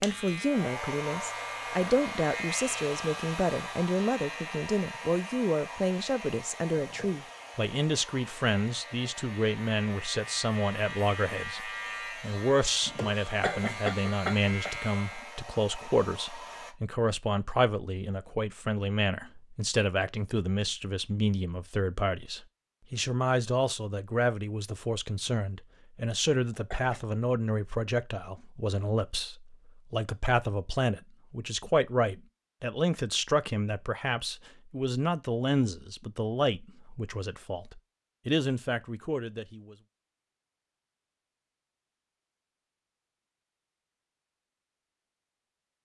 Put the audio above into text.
And for you, my prettiness, I don't doubt your sister is making butter and your mother cooking dinner, while you are playing shepherdess under a tree. Like indiscreet friends, these two great men were set somewhat at loggerheads, and worse might have happened had they not managed to come to close quarters and correspond privately in a quite friendly manner, instead of acting through the mischievous medium of third parties. He surmised also that gravity was the force concerned, and asserted that the path of an ordinary projectile was an ellipse, like the path of a planet, which is quite right. At length it struck him that perhaps it was not the lenses, but the light which was at fault. It is in fact recorded that he was